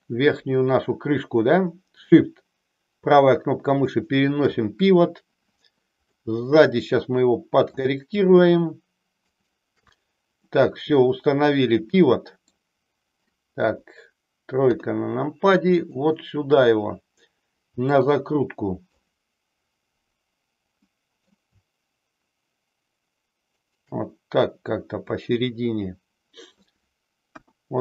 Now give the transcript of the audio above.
верхнюю нашу крышку, да, Shift, правая кнопка мыши, переносим Pivot. Сзади сейчас мы его подкорректируем. Так, все, установили Pivot. Так, тройка на нампаде, вот сюда его, на закрутку. Вот так как-то посередине.